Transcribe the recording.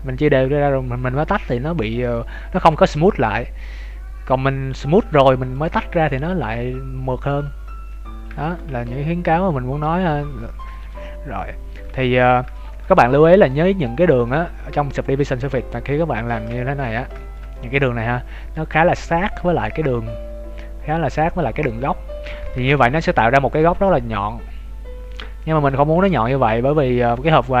mình chia đều ra rồi mình mới tách thì nó bị nó không có smooth lại. Còn mình smooth rồi mình mới tách ra thì nó lại mượt hơn. Đó là những khuyến cáo mà mình muốn nói. Rồi thì các bạn lưu ý là nhớ những cái đường á trong subdivision surface mà khi các bạn làm như thế này á, những cái đường này ha, nó khá là sát với lại cái đường góc, thì như vậy nó sẽ tạo ra một cái góc rất là nhọn. Nhưng mà mình không muốn nó nhọn như vậy, bởi vì cái hộp quà